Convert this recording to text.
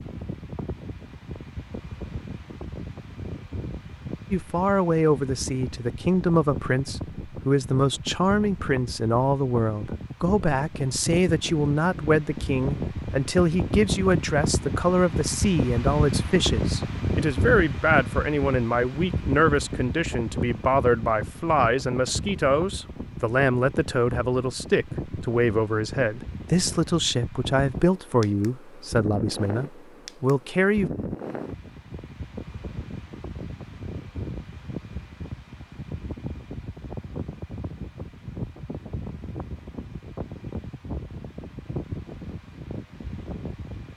You far away over the sea to the kingdom of a prince who is the most charming prince in all the world. Go back and say that you will not wed the king until he gives you a dress the color of the sea and all its fishes. It is very bad for anyone in my weak, nervous condition to be bothered by flies and mosquitoes. The lamb let the toad have a little stick to wave over his head. This little ship which I have built for you, said Labismena, will carry you...